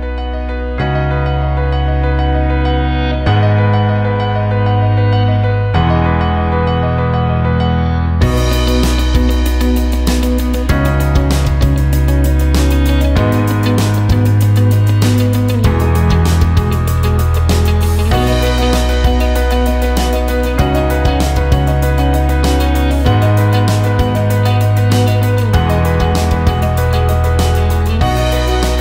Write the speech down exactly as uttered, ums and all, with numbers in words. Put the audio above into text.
(no speech)